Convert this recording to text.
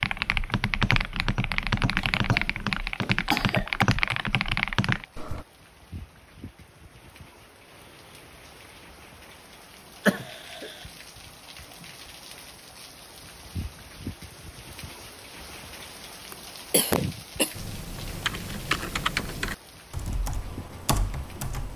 (no speech)